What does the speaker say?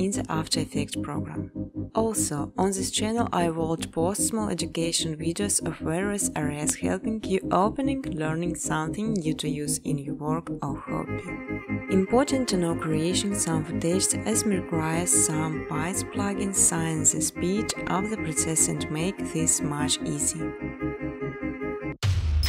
in the After Effects program. Also, on this channel I will post small education videos of various areas helping you learning something new to use in your work or hobby. Important to know creating some footage as requires some Python plugins sign the speed of the process and make this much easier.